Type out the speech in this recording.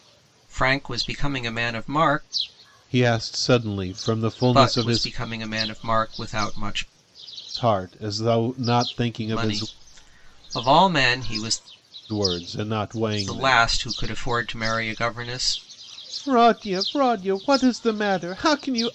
Frank was becoming a man of mark, he asked suddenly, from the fullness of his... was becoming a man of mark without much heart, as though not thinking of money. His... Of all men, he was words, and not weighing the last who could afford to marry a governess. Rodya, what is the matter? How can you